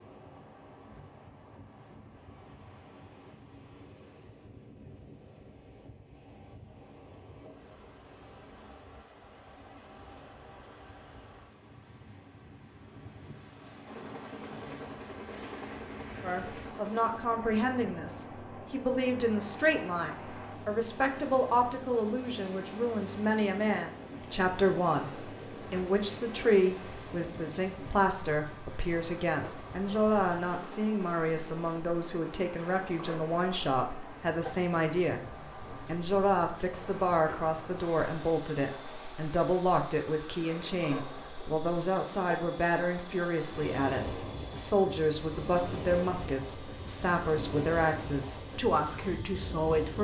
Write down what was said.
Of not comprehending this. He believed in the straight line, a respectable optical illusion which ruins many a man. Chapter 1, in which the tree with the zinc plaster appears again. Enjolras, not seeing Marius among those who had taken refuge in the wine shop, had the same idea. Enjolras fixed the bar across the door and bolted it, and double locked it with key and chain, while those outside were battering furiously at it, the soldiers with the butts of their muskets, the sappers with their axes. "To ask her to sew it for M.